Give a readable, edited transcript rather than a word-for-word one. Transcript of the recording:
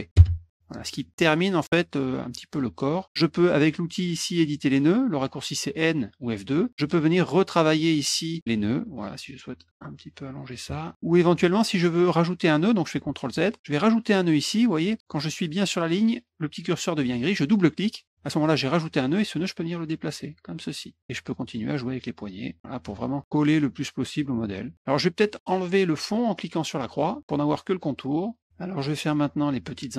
Voilà, ce qui termine en fait un petit peu le corps. Je peux avec l'outil ici éditer les nœuds, le raccourci c'est N ou F2. Je peux venir retravailler ici les nœuds, voilà si je souhaite un petit peu allonger ça. Ou éventuellement si je veux rajouter un nœud, donc je fais CTRL Z, je vais rajouter un nœud ici, vous voyez, quand je suis bien sur la ligne, le petit curseur devient gris, je double-clique. À ce moment-là, j'ai rajouté un nœud et ce nœud, je peux venir le déplacer, comme ceci. Et je peux continuer à jouer avec les poignets, voilà, pour vraiment coller le plus possible au modèle. Alors je vais peut-être enlever le fond en cliquant sur la croix, pour n'avoir que le contour. Alors je vais faire maintenant les petites